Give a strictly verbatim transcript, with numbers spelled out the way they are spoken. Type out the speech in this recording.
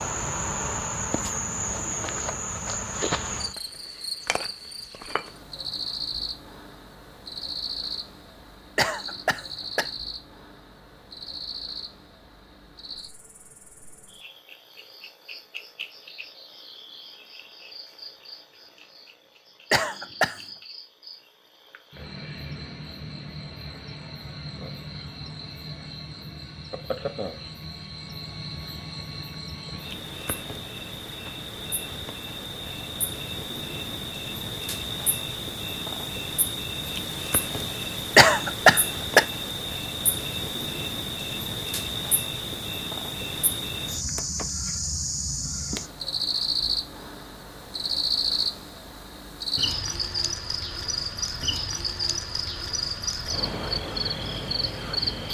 (no speech)